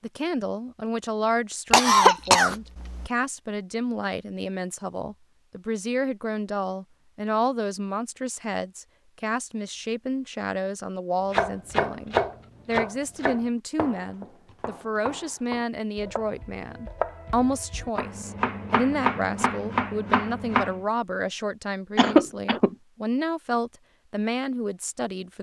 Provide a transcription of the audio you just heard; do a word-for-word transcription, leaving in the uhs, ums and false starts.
The candle, on which a large stranger had formed, cast but a dim light in the immense hovel. The brazier had grown dull, and all those monstrous heads cast misshapen shadows on the walls and ceiling. There existed in him two men, the ferocious man and the adroit man, almost choice, and in that rascal, who had been nothing but a robber a short time previously, one now felt the man who had studied for